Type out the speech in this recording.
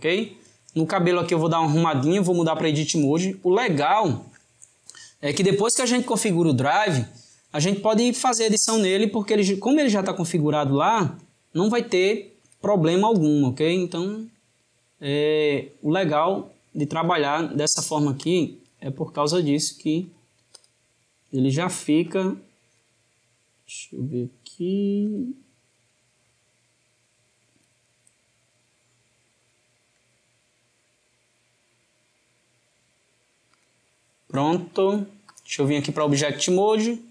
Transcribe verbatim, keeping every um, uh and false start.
ok? No cabelo aqui eu vou dar uma arrumadinha, vou mudar para Edit Mode. O legal é que depois que a gente configura o Drive, a gente pode fazer edição nele, porque ele, como ele já está configurado lá, não vai ter problema algum, ok? Então, é, o legal de trabalhar dessa forma aqui é por causa disso que ele já fica... Deixa eu ver aqui... Pronto. Deixa eu vir aqui para Object Mode.